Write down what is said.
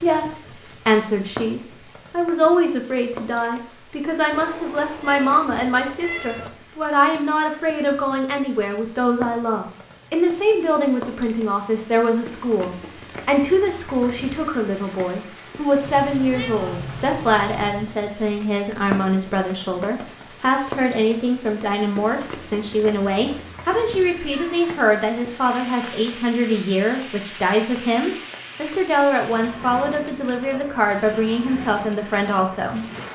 "Yes," answered she, "I was always afraid to die, because I must have left my mamma and my sister; but I am not afraid of going anywhere with those I love." In the same building with the printing office there was a school, and to this school she took her little boy, who was 7 years old. "Seth lad," Adam said, putting his arm on his brother's shoulder, "hast heard anything from Dinah Morris since she went away? Haven't you repeatedly heard that his father has 800 a year, which dies with him?" Mr. Deller at once followed up the delivery of the card by bringing himself and the friend also.